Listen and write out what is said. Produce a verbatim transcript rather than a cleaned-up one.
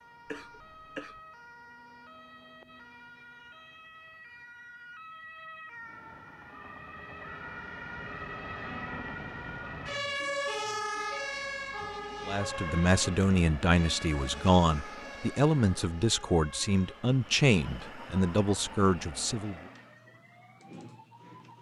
Last of the Macedonian dynasty was gone, the elements of discord seemed unchained, and the double scourge of civil war